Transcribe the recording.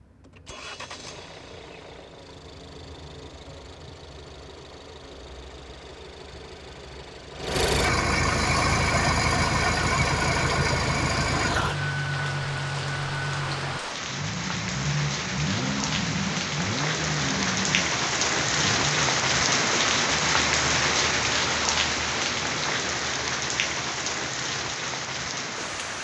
(no speech)